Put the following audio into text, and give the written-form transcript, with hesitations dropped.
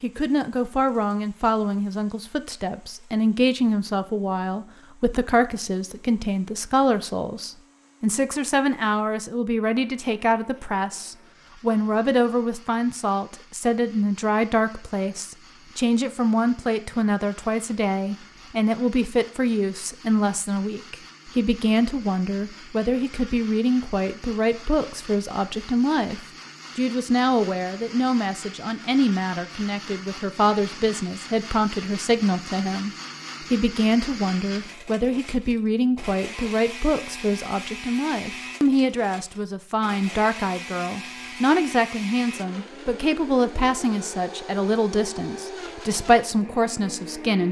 He could not go far wrong in following his uncle's footsteps and engaging himself a while with the carcasses that contained the scholar souls. In 6 or 7 hours it will be ready to take out of the press, when rub it over with fine salt, set it in a dry, dark place, change it from one plate to another twice a day, and it will be fit for use in less than a week. He began to wonder whether he could be reading quite the right books for his object in life. Jude was now aware that no message on any matter connected with her father's business had prompted her signal to him. He began to wonder whether he could be reading quite the right books for his object in life. Whom he addressed was a fine, dark-eyed girl, not exactly handsome, but capable of passing as such at a little distance, despite some coarseness of skin and